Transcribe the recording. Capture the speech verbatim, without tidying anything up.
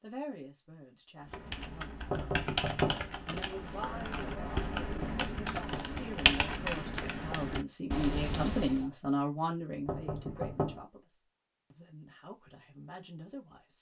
The various birds chattered amongst them, and they would rise and rise, steering their courses south and seemingly accompanying us on our wandering way to the great metropolis. Then how could I have imagined otherwise?